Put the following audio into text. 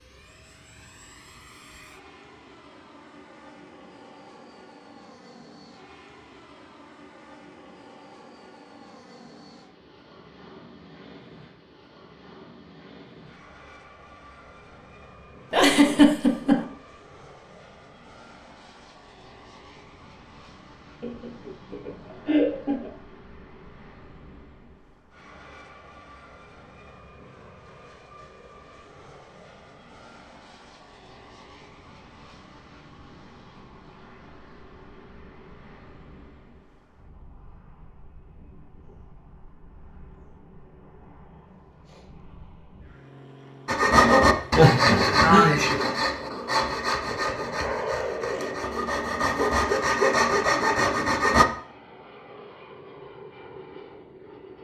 (no speech)